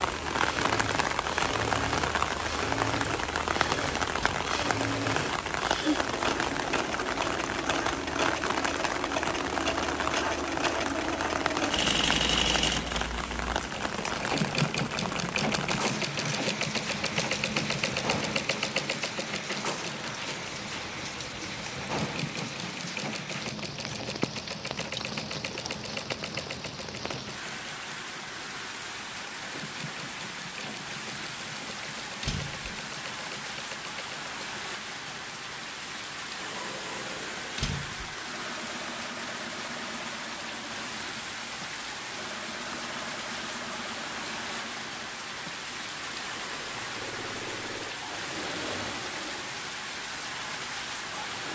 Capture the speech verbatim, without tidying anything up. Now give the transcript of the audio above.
(no speech)